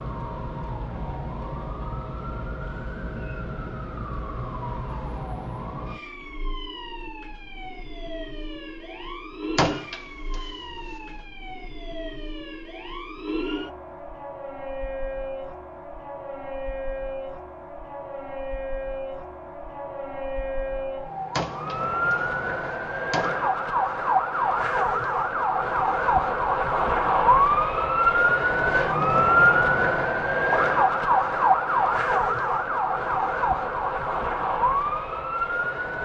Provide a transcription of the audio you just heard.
(no speech)